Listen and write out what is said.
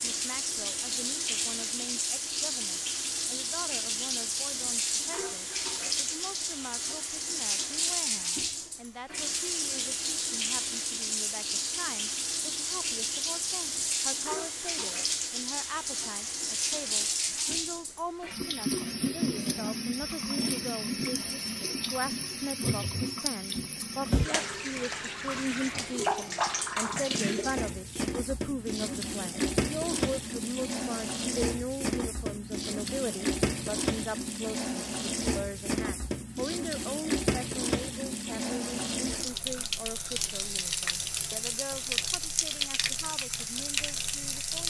Miss Maxwell, as the niece of one of Maine's ex-governors and the daughter of one of Boydon's professors, is the most remarkable personality in Wareham, and that her 2 years of teaching happened to be in Rebecca's time, was the happiest of all things. Her color faded, and her appetite, at table, dwindled almost to nothing. Lily felt not a week ago with to ask Smetkov to stand, while Piatsky was persuading him to do so, and Sergei Ivanovich was approving of the plan. The old work would most part either in old uniforms of the nobility, buttoned up closely with spurs and hats, or in their own special naval, cavalry, infantry, or official uniforms. The other girls were protestating as to how they could mingle through the 4